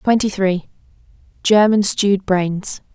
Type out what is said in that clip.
23. German stewed brains.